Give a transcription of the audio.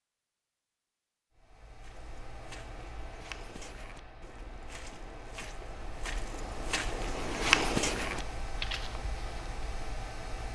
(no speech)